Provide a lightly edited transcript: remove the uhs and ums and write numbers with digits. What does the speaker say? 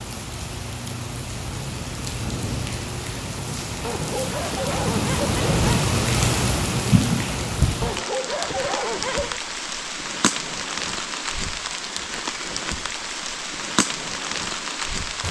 (no speech)